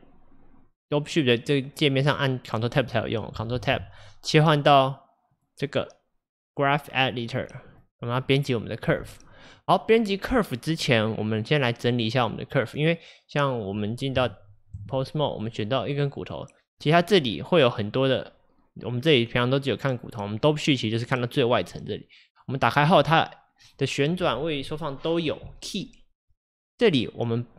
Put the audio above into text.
Dropship 的这个界面上按 Ctrl Tab 才有用 ，Ctrl Tab 切换到这个 Graph Editor， 我们要编辑我们的 Curve。好，编辑 Curve 之前，我们先来整理一下我们的 Curve， 因为像我们进到 Pose Mode， 我们选到一根骨头，其实它这里会有很多的，我们这里平常都只有看骨头，我们 Dropship 其实就是看到最外层这里。我们打开后，它的旋转、位移、缩放都有 Key。这里我们